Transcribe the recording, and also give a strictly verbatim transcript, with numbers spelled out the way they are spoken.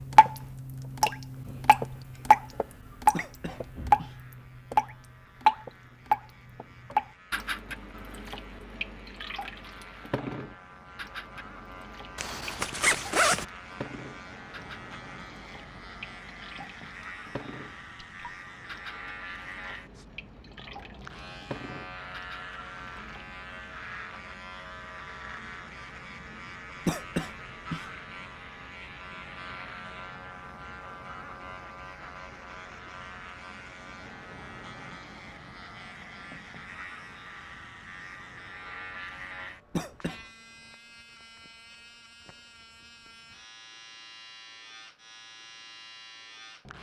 (no speech)